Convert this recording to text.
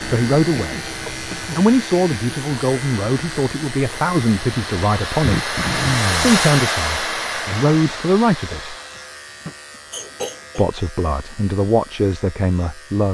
So he rode away, and when he saw the beautiful golden road, he thought it would be 1,000 pities to ride upon it. So he turned aside and rode to the right of it. Spots of blood. Into the watchers there came a low